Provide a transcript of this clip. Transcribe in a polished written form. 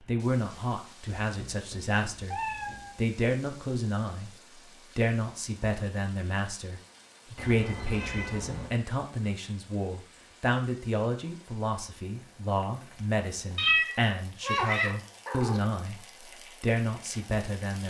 They were not hot to hazard such disaster. They dared not close an eye, dare not see better than their master. He created patriotism and taught the nation's war, founded theology, philosophy, law, medicine, and Chicago. Close an eye, dare not see better than their